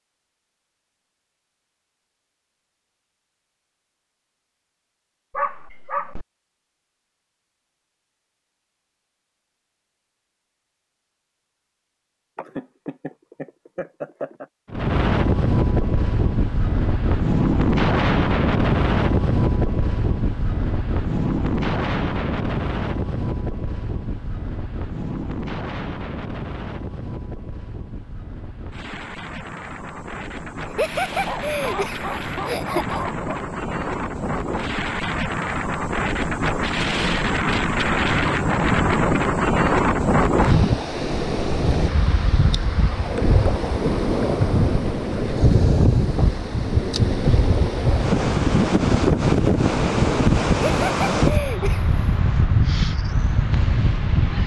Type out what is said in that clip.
(no speech)